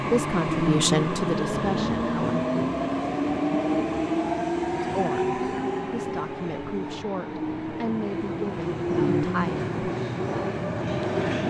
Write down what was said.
This contribution to the discussion, however, this document proved short and may be given without tie-in.